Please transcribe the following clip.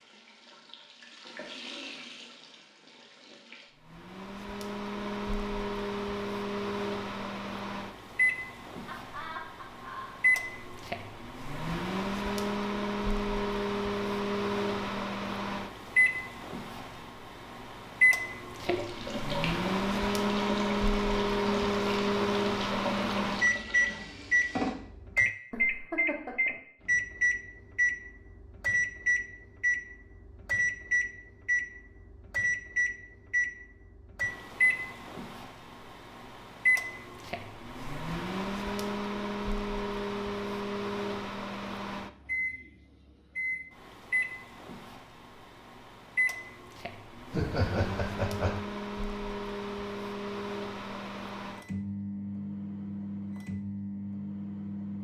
(no speech)